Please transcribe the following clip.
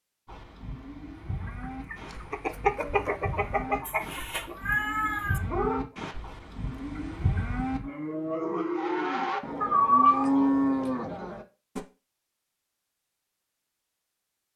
(no speech)